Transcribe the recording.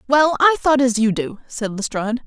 "Well, I thought as you do," said Lestrade.